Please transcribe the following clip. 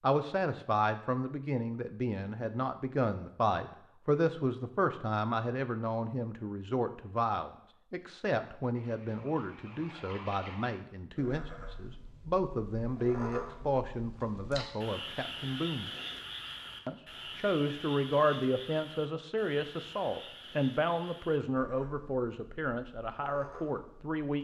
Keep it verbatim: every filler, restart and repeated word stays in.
I was satisfied from the beginning that Ben had not begun the fight, for this was the first time I had ever known him to resort to violence, except when he had been ordered to do so by the mate in two instances, both of them being the expulsion from the vessel of Captain Boone. Chose to regard the offense as a serious assault, and bound the prisoner over for his appearance at a higher court three weeks